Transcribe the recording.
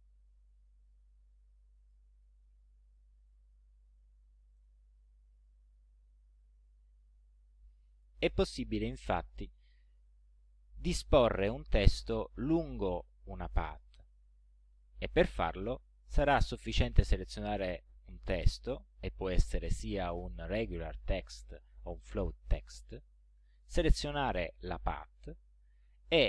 È possibile infatti disporre un testo lungo una path e per farlo sarà sufficiente selezionare un testo, e può essere sia un regular text o un float text, selezionare la path e